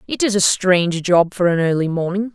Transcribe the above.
It is a strange job for an early morning.